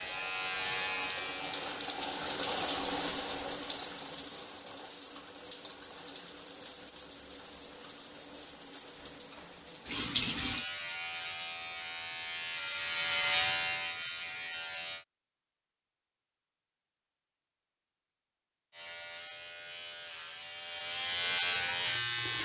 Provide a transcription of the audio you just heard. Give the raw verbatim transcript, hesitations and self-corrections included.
(no speech)